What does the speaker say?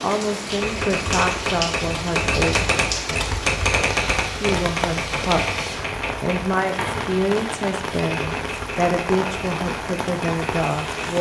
almost came to a top 100. You will hunt pups, and my experience has been that a bitch will hunt quicker than a dog.